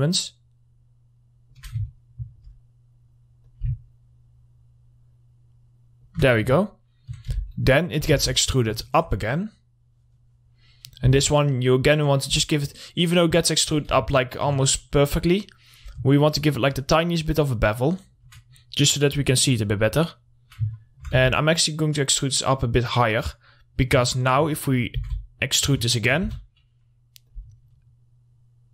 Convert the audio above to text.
And there we go. Then it gets extruded up again. And this one, you again want to just give it, even though it gets extruded up like almost perfectly, we want to give it like the tiniest bit of a bevel, just so that we can see it a bit better. And I'm actually going to extrude this up a bit higher, because now if we extrude this again,